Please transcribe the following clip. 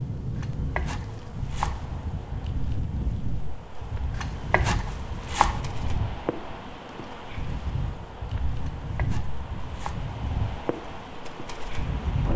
(no speech)